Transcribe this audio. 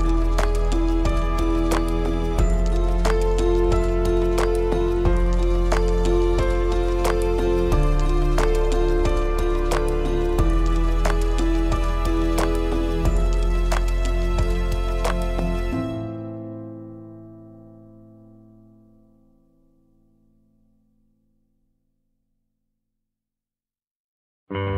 (no speech)